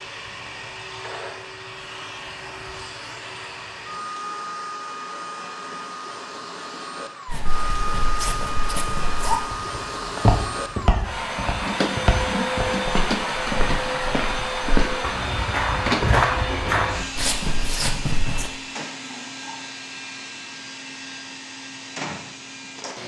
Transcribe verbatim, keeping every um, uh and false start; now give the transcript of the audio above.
(no speech)